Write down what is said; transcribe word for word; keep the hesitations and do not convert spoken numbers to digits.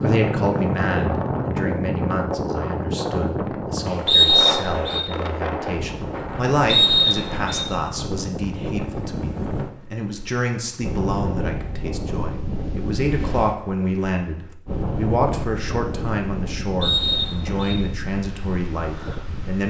For they had called me mad, and during many months, as I understood, a solitary cell had been my habitation. My life, as it passed thus, was indeed hateful to me, and it was during sleep alone that I could taste joy. It was eight o'clock when we landed. We walked for a short time on the shore, enjoying the transitory light, and then